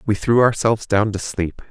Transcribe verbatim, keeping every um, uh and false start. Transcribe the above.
We threw ourselves down to sleep,